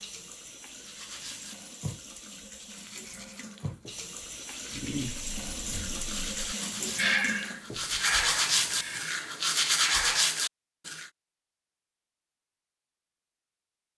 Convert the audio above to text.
(no speech)